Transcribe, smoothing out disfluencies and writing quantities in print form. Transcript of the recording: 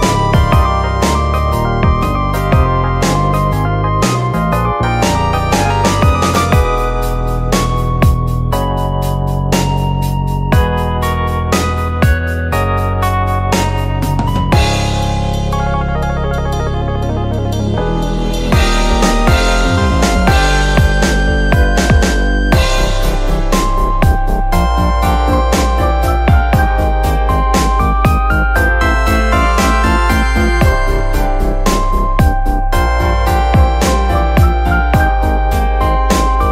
(no speech)